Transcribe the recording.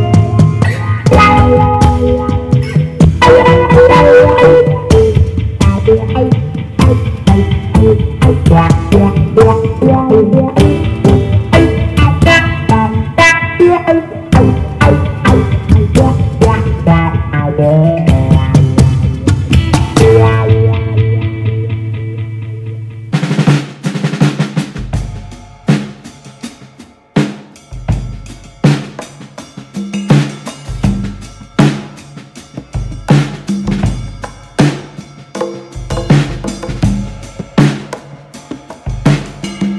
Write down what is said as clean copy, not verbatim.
(no speech)